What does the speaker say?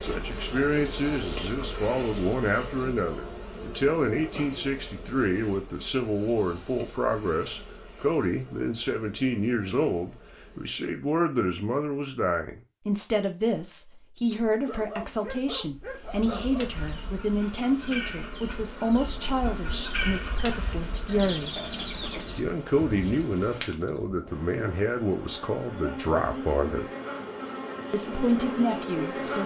Such experiences as this followed one after another, until in 1863, with the Civil War in full progress, Cody, then 17 years old, received word that his mother was dying. Instead of this, he heard of her exaltation, and he hated her with an intense hatred which was almost childish in its purposeless fury. Young Cody knew enough to know that the man had what was called the drop on her. Disappointed nephew, Sir